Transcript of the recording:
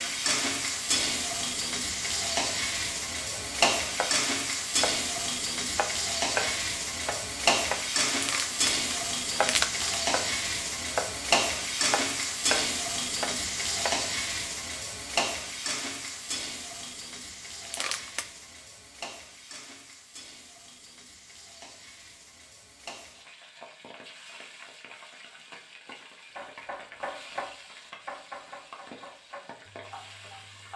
(no speech)